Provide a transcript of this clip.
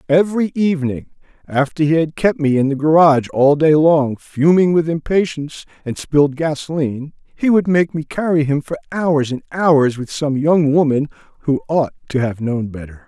Every evening, after he had kept me in the garage all day long, fuming with impatience and spilled gasoline, he would make me carry him for hours and hours with some young woman who ought to have known better.